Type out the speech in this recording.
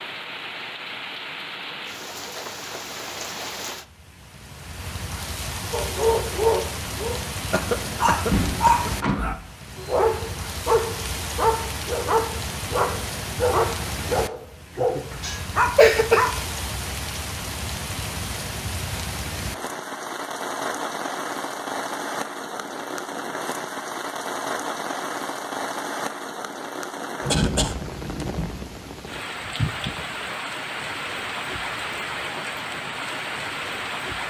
(no speech)